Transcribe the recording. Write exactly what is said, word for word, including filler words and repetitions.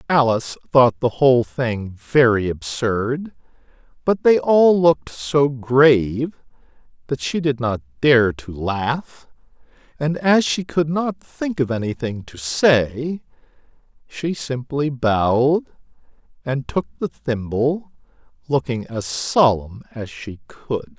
Alice thought the whole thing very absurd, but they all looked so grave that she did not dare to laugh, and as she could not think of anything to say, she simply bowed and took the thimble, looking as solemn as she could.